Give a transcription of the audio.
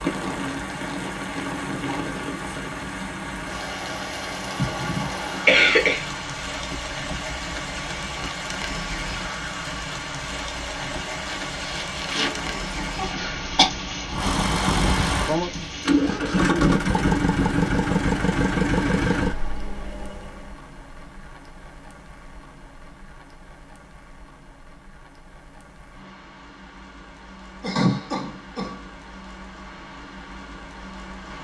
(no speech)